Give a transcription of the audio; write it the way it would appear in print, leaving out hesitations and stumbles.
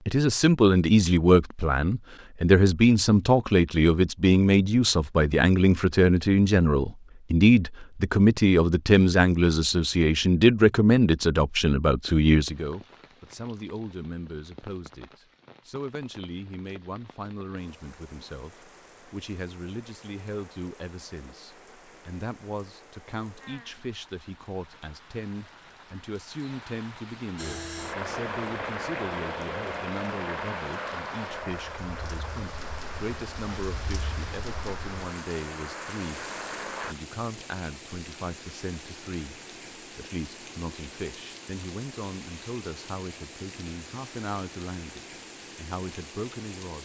It is a simple and easily worked plan, and there has been some talk lately of its being made use of by the angling fraternity in general. Indeed, the committee of the Thames Anglers Association did recommend its adoption about 2 years ago, but some of the older members opposed it. So eventually he made one final arrangement with himself, which he has religiously held to ever since, and that was to count each fish that he caught as 10, and to assume 10 to begin with. They said they would consider the idea if the number were doubled and each fish counted as 20. The greatest number of fish he ever caught in one day was 3, and you can't add 25% to 3, at least not in fish. Then he went on and told us how it had taken him half an hour to land it, and how it had broken his rod,